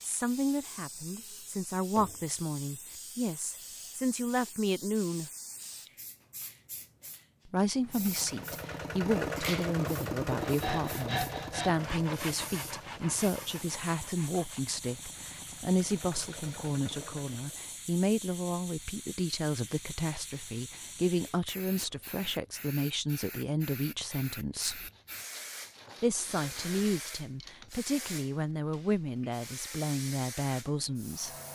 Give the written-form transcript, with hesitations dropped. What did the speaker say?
Something that happened since our walk this morning. Yes, since you left me at noon. Rising from his seat, he walked hither and thither about the apartment, stamping with his feet in search of his hat and walking stick, and as he bustled from corner to corner, he made Laurent repeat the details of the catastrophe, giving utterance to fresh exclamations at the end of each sentence. This sight amused him, particularly when there were women there displaying their bare bosoms.